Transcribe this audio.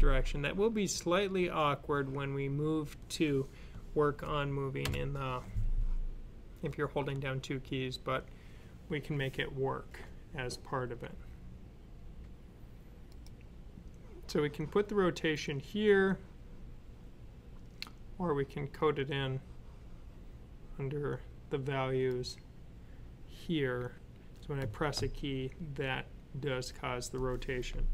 direction. That will be slightly awkward when we move to work on moving in the, if you're holding down 2 keys, but we can make it work as part of it. So we can put the rotation here, or we can code it in under the values here. So when I press a key, that does cause the rotation.